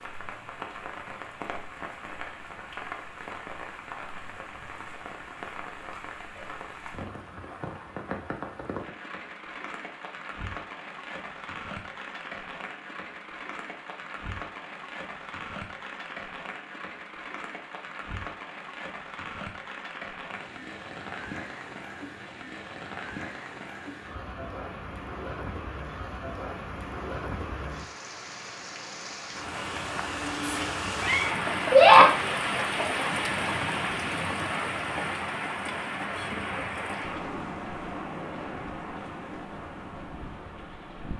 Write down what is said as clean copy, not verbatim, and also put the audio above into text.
(no speech)